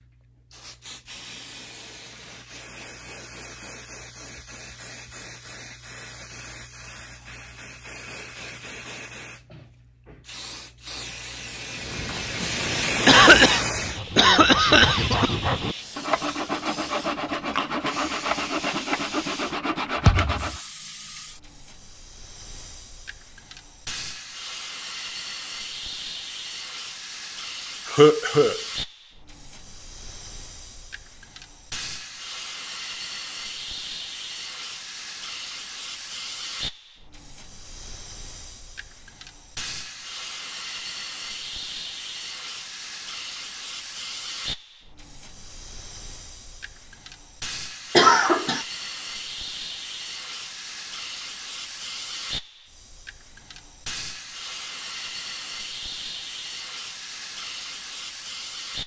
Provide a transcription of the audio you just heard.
(no speech)